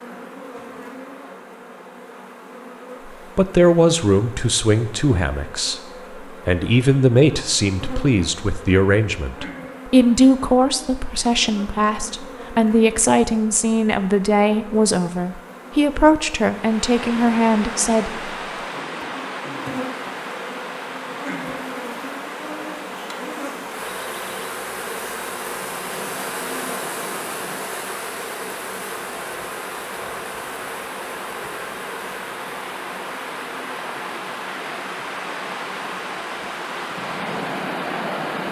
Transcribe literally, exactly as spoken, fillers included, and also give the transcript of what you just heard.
But there was room to swing two hammocks, and even the mate seemed pleased with the arrangement. In due course the procession passed, and the exciting scene of the day was over. He approached her and, taking her hand, said,